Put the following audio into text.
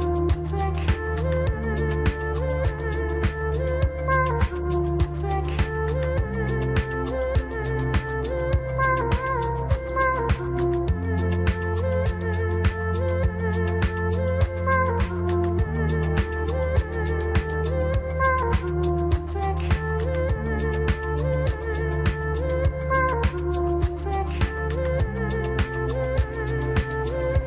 (no speech)